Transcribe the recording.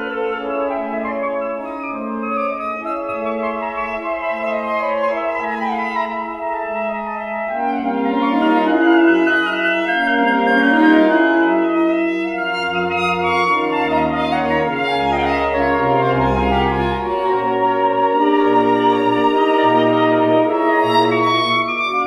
(no speech)